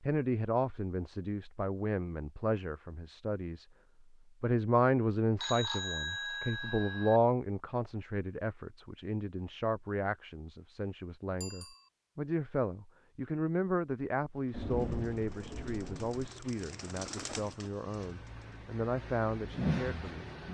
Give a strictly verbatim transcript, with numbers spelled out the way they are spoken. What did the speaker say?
Kennedy had often been seduced by whim and pleasure from his studies, but his mind was an incisive one, capable of long and concentrated efforts which ended in sharp reactions of sensuous languor. "My dear fellow, you can remember that the apple you stole from your neighbor's tree was always sweeter than that which fell from your own, and that I found that she cared for me,